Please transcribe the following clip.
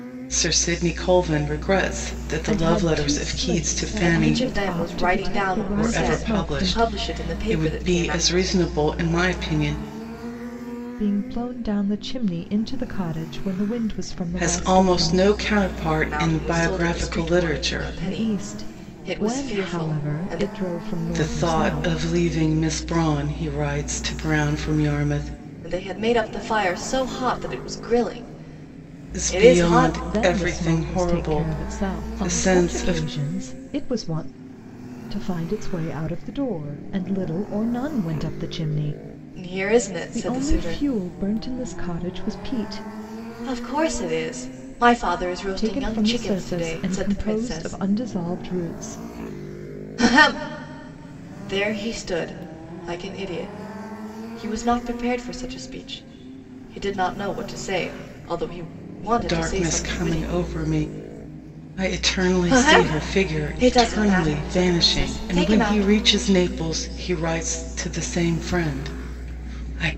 Sir Sidney Colvin regrets that the love letters of Keats to Fanny each of them was writing down what were ever published. Publish it in the paper. It would be as reasonable, in my opinion, being blown down the chimney into the cottage when the wind was from the west. Has almost no counterpart in biographical literature. East. It was fearful, however, it drove from north. The thought of leaving Miss Braun, he writes to Brown from Yarmouth. They had made up the fire so hot that it was grilling. Is beyond everything horrible. The sense of it was wont to find its way out of the door, and little or none went up the chimney. Here, isn't it? Said the suitor. The only fuel burnt in this cottage was peat. Of course it is. My father is roasting young chickens today, said the princess. Of undissolved roots. Ahem! There he stood, like an idiot. He was not prepared for such a speech. He did not know what to say, although he wanted to say something. Darkness coming over me. I eternally see her figure, eternally vanishing. And when he reaches Naples, he writes to the same friend. I